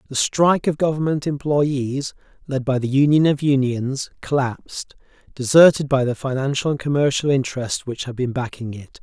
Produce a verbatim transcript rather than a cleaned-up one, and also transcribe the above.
The strike of government employees, led by the Union of Unions, collapsed, deserted by the financial and commercial interests which had been backing it.